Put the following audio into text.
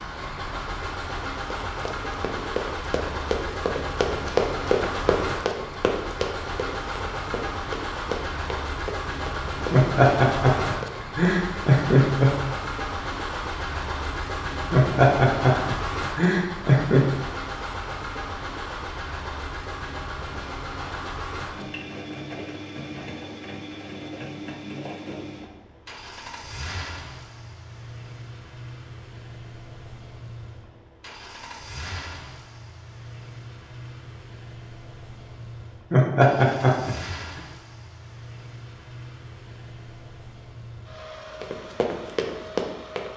(no speech)